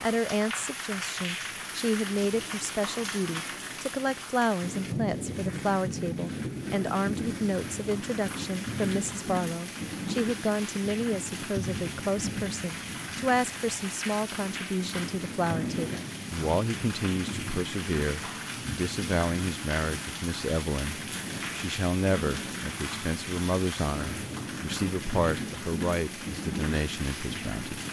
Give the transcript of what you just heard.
At her aunt's suggestion, she had made it her special duty to collect flowers and plants for the flower table, and armed with notes of introduction from Mrs. Barlow, she had gone to many a supposedly close person to ask for some small contribution to the flower table. While he continues to persevere, disavowing his marriage with Miss Evelyn, she shall never, at the expense of her mother's honor, receive a part of her right as the donation of his bounty.